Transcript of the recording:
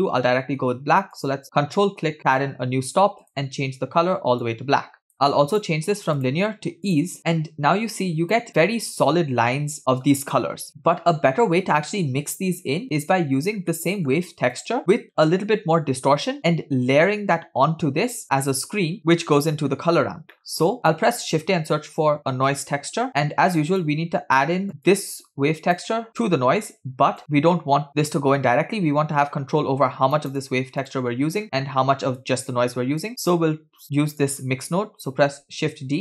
I'll directly go with black. So let's control click, add in a new stop and change the color all the way to black. I'll also change this from linear to ease, and now you see you get very solid lines of these colors. But a better way to actually mix these in is by using the same wave texture with a little bit more distortion and layering that onto this as a screen, which goes into the color ramp. So I'll press Shift A and search for a noise texture, and as usual we need to add in this wave texture to the noise, but we don't want this to go in directly. We want to have control over how much of this wave texture we're using and how much of just the noise we're using. So we'll use this mix node. So press Shift D